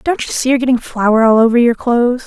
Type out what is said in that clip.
Don't you see you're getting flour all over your clothes?